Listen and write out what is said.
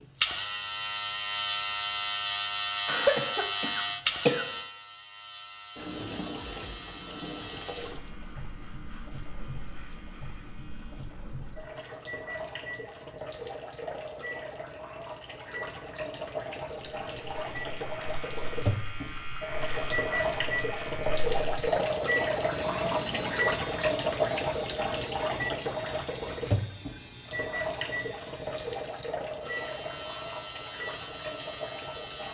(no speech)